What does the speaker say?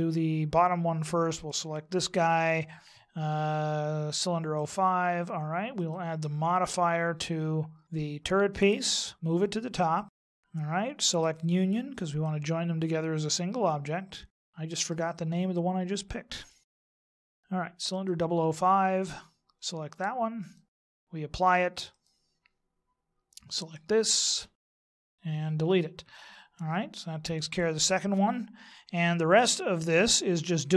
Do the bottom one first. We'll select this guy, cylinder 05. All right, we will add the modifier to the turret piece, move it to the top. All right, select union because we want to join them together as a single object. I just forgot the name of the one I just picked. All right, cylinder 005, select that one. We apply it, select this, and delete it. All right, so that takes care of the second one. And the rest of this is just